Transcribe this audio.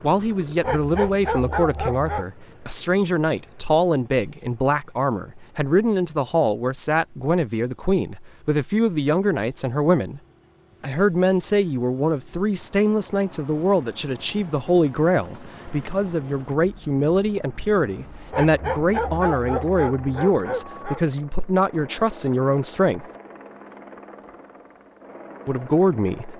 While he was yet but a little way from the court of King Arthur, a stranger knight, tall and big, in black armour, had ridden into the hall where sat Guinevere the queen, with a few of the younger knights and her women. "I heard men say you were one of 3 stainless knights of the world that should achieve the Holy Grail, because of your great humility and purity, and that great honor and glory would be yours, because you put not your trust in your own strength. Would have gored me